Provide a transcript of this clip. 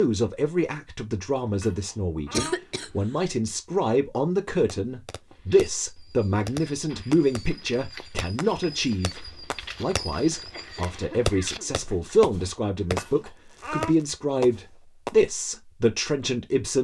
of every act of the dramas of this Norwegian, one might inscribe on the curtain, "This, the magnificent moving picture, cannot achieve." Likewise, after every successful film described in this book could be inscribed, "This, the trenchant Ibsen,